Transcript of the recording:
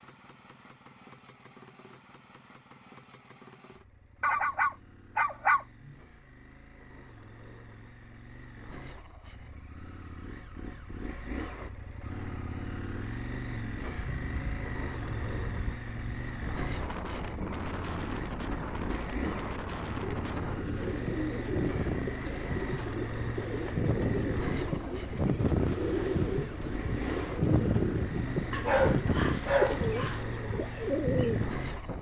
(no speech)